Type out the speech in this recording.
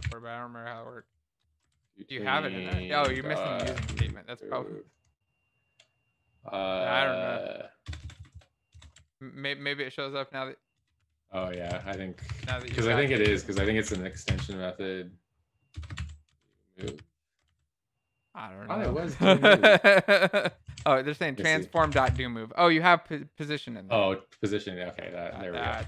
but I don't remember how it works. Do you have it in there? Oh, you're missing the using statement. That's probably. I don't know. Maybe it shows up now that. Oh yeah, I think. Because I think it is. Because I think it's an extension method. I don't know. Oh, it was. Oh, they're saying transform.doMove. Oh, you have position in there. Oh, position. Okay, there we go.